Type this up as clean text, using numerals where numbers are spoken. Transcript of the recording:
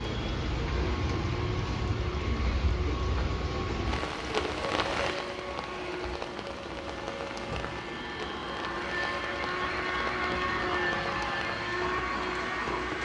(no speech)